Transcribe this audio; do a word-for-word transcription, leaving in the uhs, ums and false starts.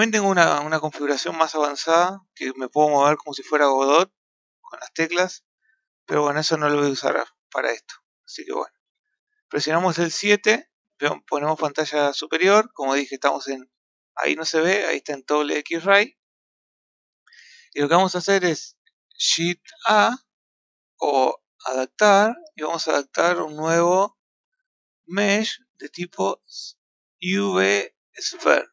También tengo una, una configuración más avanzada que me puedo mover como si fuera Godot con las teclas, pero bueno, eso no lo voy a usar para esto. Así que bueno, presionamos el siete, ponemos pantalla superior, como dije estamos en, ahí no se ve, ahí está en toggle X-Ray, y lo que vamos a hacer es Shift A o adaptar, y vamos a adaptar un nuevo mesh de tipo U V Sphere.